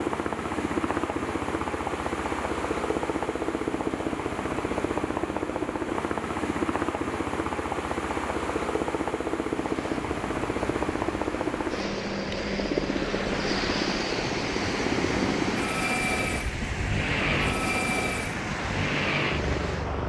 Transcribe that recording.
(no speech)